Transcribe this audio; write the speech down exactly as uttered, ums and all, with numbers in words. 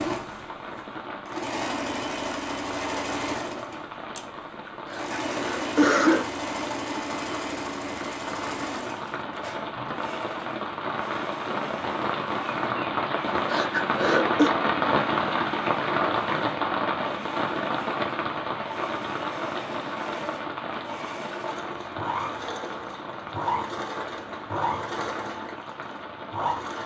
(no speech)